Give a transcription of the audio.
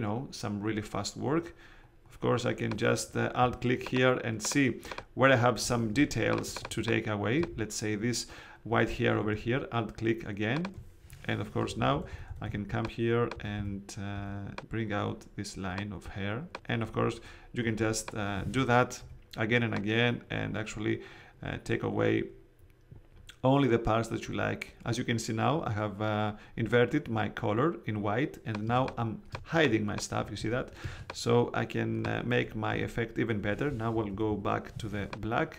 some really fast work. Of course, I can just alt click here and see where I have some details to take away. Let's say this white here over here, alt click again. And of course now I can come here and bring out this line of hair. And of course you can just do that again and again and actually take away only the parts that you like. As you can see now, I have inverted my color in white, and now I'm hiding my stuff, you see that? So I can make my effect even better. Now we'll go back to the black